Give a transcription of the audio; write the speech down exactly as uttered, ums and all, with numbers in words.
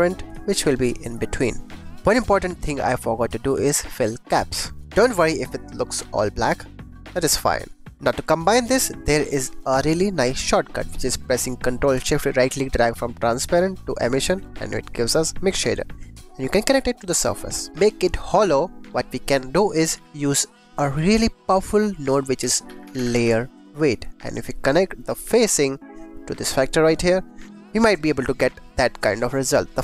which will be in between. One important thing I forgot to do is fill caps. Don't worry if it looks all black, that is fine. Now to combine this, there is a really nice shortcut which is pressing control shift right click drag from transparent to emission, and it gives us mix shader. And you can connect it to the surface. Make it hollow. What we can do is use a really powerful node which is layer weight, and if we connect the facing to this factor right here, we might be able to get that kind of result. The